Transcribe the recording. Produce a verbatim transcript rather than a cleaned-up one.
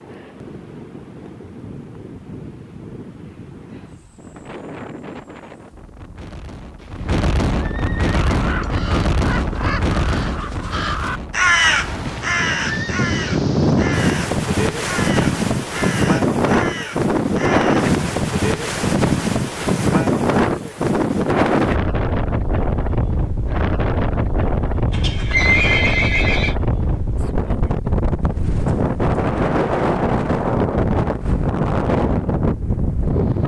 (no speech)